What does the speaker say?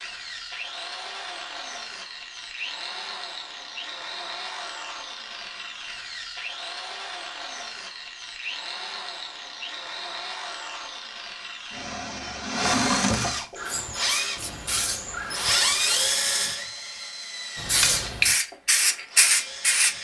(no speech)